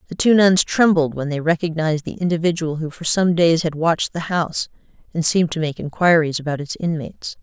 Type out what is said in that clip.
The two nuns trembled when they recognized the individual who for some days had watched the house and seemed to make inquiries about its inmates.